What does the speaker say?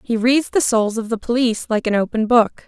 He reads the souls of the police like an open book.